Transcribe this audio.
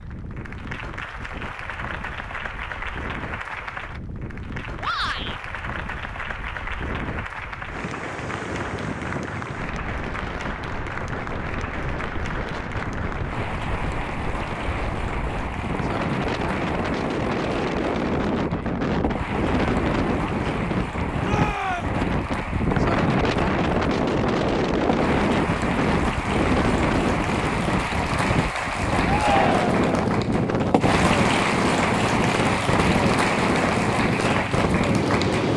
(no speech)